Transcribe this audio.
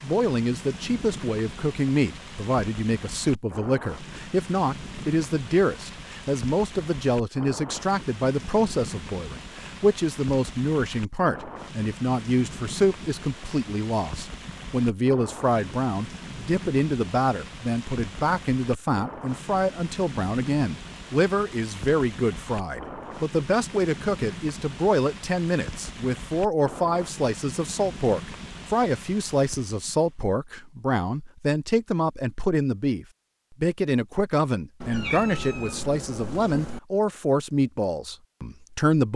Boiling is the cheapest way of cooking meat, provided you make a soup of the liquor. If not, it is the dearest, as most of the gelatin is extracted by the process of boiling, which is the most nourishing part, and if not used for soup, is completely lost. When the veal is fried brown, dip it into the batter, then put it back into the fat and fry it until brown again. Liver is very good fried, but the best way to cook it is to broil it 10 minutes with 4 or 5 slices of salt pork. Fry a few slices of salt pork brown, then take them up and put in the beef. Bake it in a quick oven and garnish it with slices of lemon or force meatballs. Turn the